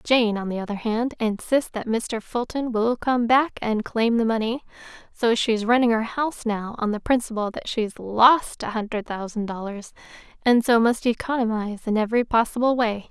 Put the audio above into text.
Jane, on the other hand, insists that Mr. Fulton will come back and claim the money, so she's renting her house now on the principle that she's lost $100,000, and so must economize in every possible way.